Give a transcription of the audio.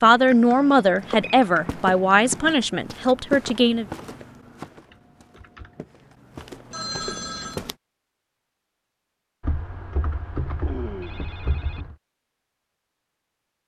father nor mother had ever, by wise punishment, helped her to gain a...